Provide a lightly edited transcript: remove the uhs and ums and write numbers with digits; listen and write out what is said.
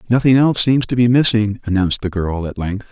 "Nothing else seems to be missing," announced the girl at length.